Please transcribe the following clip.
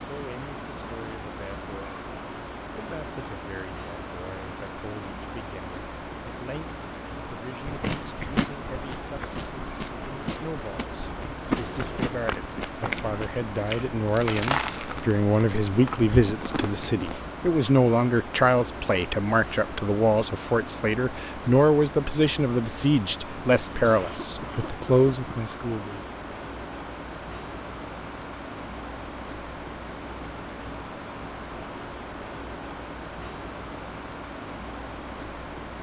So Amy is the story of a bad boy, but not such a very bad boy as I told you to begin with. At length, the provision against using heavy substances in snowballs was disregarded. My father had died at New Orleans during one of his weekly visits to the city. It was no longer child's play to march up to the walls of Fort Slatter, nor was the position of the besieged less perilous. At the close of my school days,